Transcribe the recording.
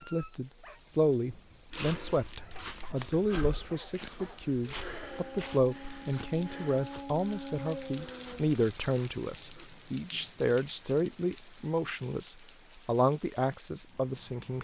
It lifted, slowly, then swept, a dully lustrous 6-foot cube, up the slope and came to rest almost at our feet. Neither turned to us. Each stared straightly, motionless, along the axis of the sinking